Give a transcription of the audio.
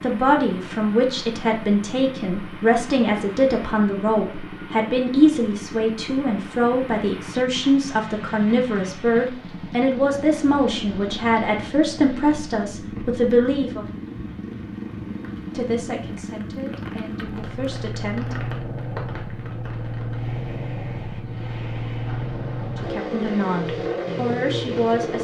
The body from which it had been taken, resting as it did upon the rope, had been easily swayed to and fro by the exertions of the carnivorous bird, and it was this motion which had at first impressed us with the belief of. To this I consented, and in the first attempt to Captain Dunant. For her she was as